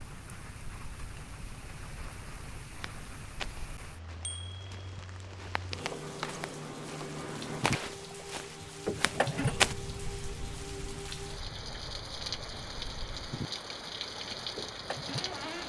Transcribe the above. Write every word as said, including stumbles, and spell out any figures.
(no speech)